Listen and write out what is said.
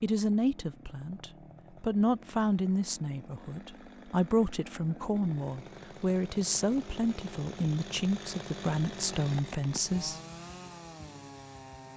It is a native plant, but not found in this neighbourhood. I brought it from Cornwall, where it is so plentiful in the chinks of the granite stone fences.